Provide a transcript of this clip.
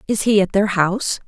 Is he at their house?